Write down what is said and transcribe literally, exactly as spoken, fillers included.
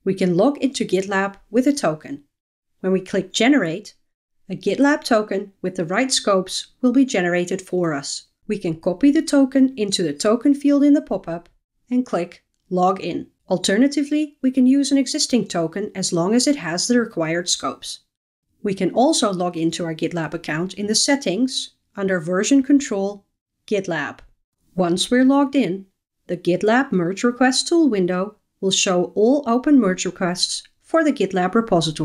we can log into GitLab with a token. When we click Generate, a GitLab token with the right scopes will be generated for us. We can copy the token into the token field in the pop-up and click Log In. Alternatively, we can use an existing token as long as it has the required scopes. We can also log into our GitLab account in the settings under Version Control, GitLab. Once we're logged in, the GitLab Merge Request tool window will show all open merge requests for the GitLab repository.